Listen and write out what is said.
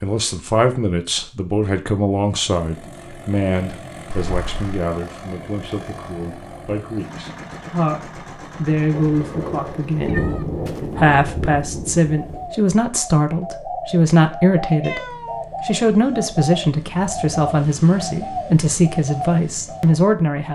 In less than 5 minutes, the boat had come alongside, manned, as Lexman gathered from a glimpse of the crew, by Greeks. There goes the clock again. 7:30. She was not startled. She was not irritated. She showed no disposition to cast herself on his mercy and to seek his advice. In his ordinary